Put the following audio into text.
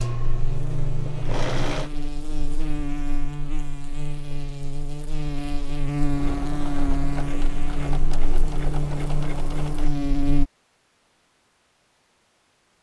(no speech)